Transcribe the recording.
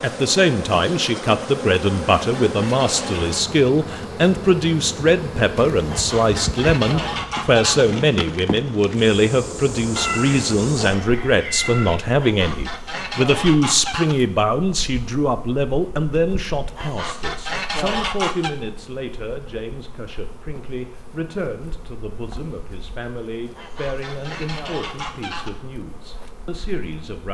At the same time, she cut the bread and butter with a masterly skill and produced red pepper and sliced lemon, where so many women would merely have produced reasons and regrets for not having any. With a few springy bounds, she drew up level and then shot past us. Some 40 minutes later, James Cushat-Prinkly returned to the bosom of his family, bearing an important piece of news. A series of